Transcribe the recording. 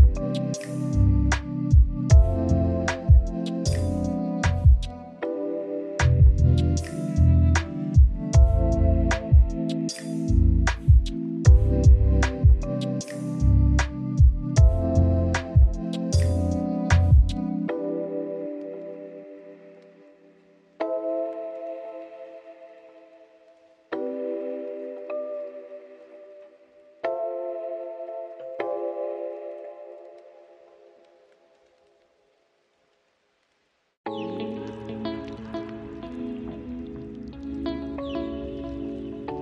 (no speech)